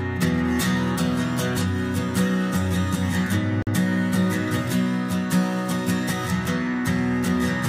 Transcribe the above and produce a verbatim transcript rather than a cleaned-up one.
(no speech)